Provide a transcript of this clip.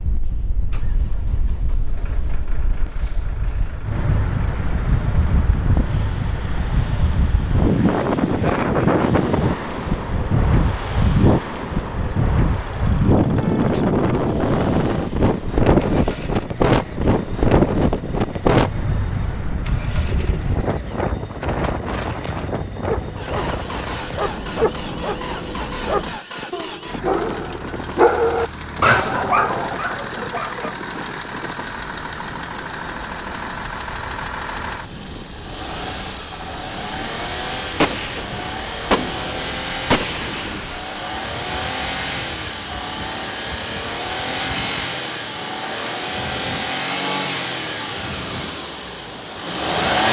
(no speech)